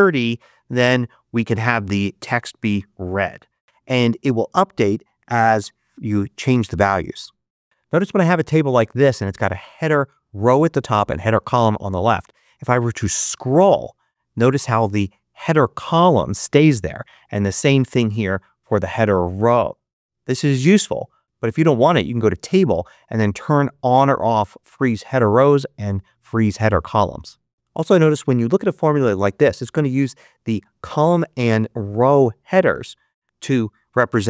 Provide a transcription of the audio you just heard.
30, then we can have the text be red. And it will update as you change the values. Notice when I have a table like this and it's got a header row at the top and header column on the left, if I were to scroll, notice how the header column stays there. And the same thing here for the header row. This is useful, but if you don't want it, you can go to Table and then turn on or off Freeze Header Rows and Freeze Header Columns. Also notice when you look at a formula like this, it's going to use the column and row headers to represent